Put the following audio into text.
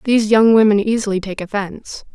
These young women easily take offense.